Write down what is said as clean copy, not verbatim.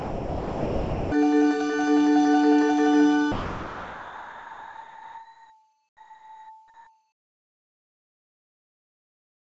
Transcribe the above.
(no speech)